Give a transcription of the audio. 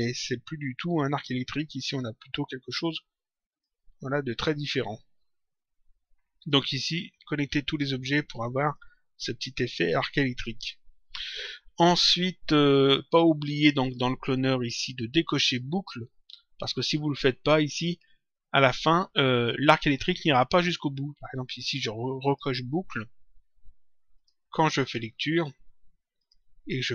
Et c'est plus du tout un arc électrique, ici on a plutôt quelque chose voilà, de très différent. Donc ici, connecter tous les objets pour avoir ce petit effet arc électrique. Ensuite, pas oublier donc dans le cloneur ici de décocher boucle, parce que si vous le faites pas ici, à la fin, l'arc électrique n'ira pas jusqu'au bout. Par exemple ici je recoche boucle, quand je fais lecture, et je